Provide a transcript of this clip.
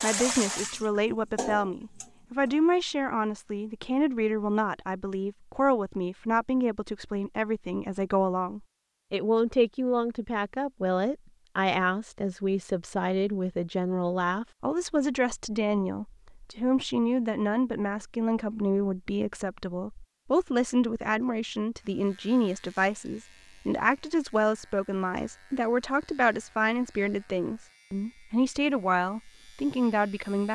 My business is to relate what befell me. If I do my share honestly, the candid reader will not, I believe, quarrel with me for not being able to explain everything as I go along. "It won't take you long to pack up, will it?" I asked as we subsided with a general laugh. All this was addressed to Daniel, to whom she knew that none but masculine company would be acceptable. Both listened with admiration to the ingenious devices, and acted as well as spoken lies, that were talked about as fine and spirited things. And he stayed a while, thinking that I would be coming back.